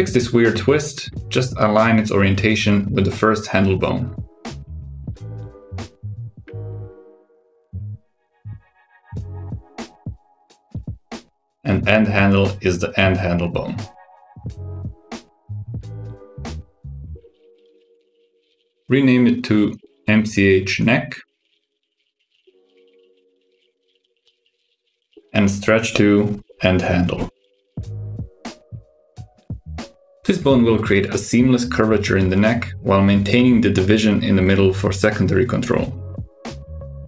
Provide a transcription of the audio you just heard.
fix this weird twist, just align its orientation with the first handle bone. And end handle is the end handle bone. Rename it to MCH neck and stretch to end handle. This bone will create a seamless curvature in the neck while maintaining the division in the middle for secondary control.